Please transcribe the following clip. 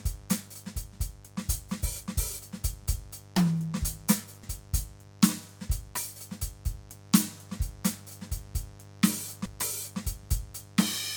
(no speech)